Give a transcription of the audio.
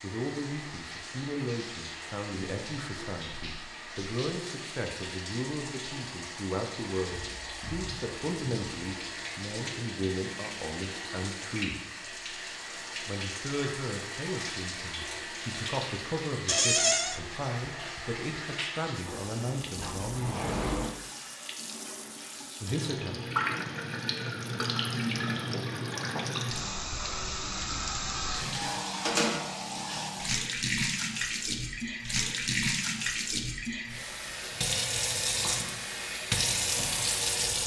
With all the weakness of human nature found in every society, the growing success of the rule of the people throughout the world proves that fundamentally men and women are honest and true. When the third bird failed to eat, he took off the cover of the ship and found that it had stranded on a mountain far inshore. This account